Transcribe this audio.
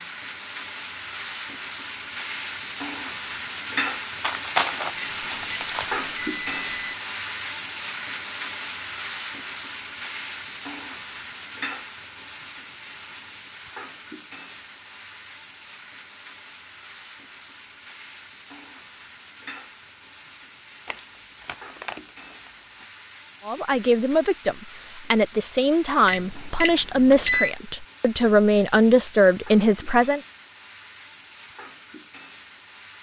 I gave them a victim, and at the same time punished a miscreant to remain undisturbed in his present